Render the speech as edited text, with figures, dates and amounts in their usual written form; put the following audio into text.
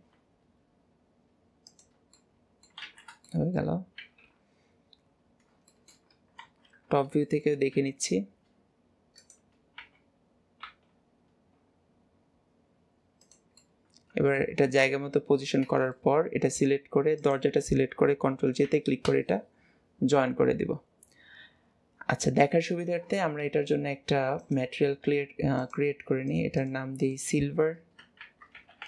হয়ে গেল। Top view থেকে দেখে নিচ্ছি। এবার এটা জায়গা মতো পজিশন করার পর এটা সিলেক্ট করে দরজাটা সিলেক্ট করে কন্ট্রোল জেতে ক্লিক করে এটা জয়েন করে দিব। আচ্ছা, দেখার সুবিধার্থে আমরা এটার জন্য একটা ম্যাটেরিয়াল ক্রিয়েট করে নিই। এটার নাম দিই সিলভার।